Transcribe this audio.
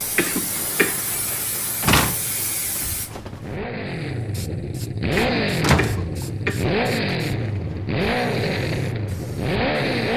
(no speech)